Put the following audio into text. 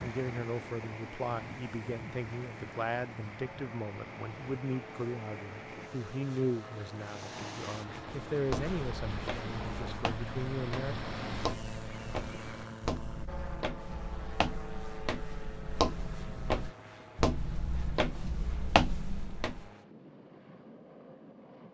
and giving her no further reply, he began thinking of the glad, vindictive moment when he would meet Kureharu, who he knew was now in the army. If there is any misunderstanding of discord between you and Merrick,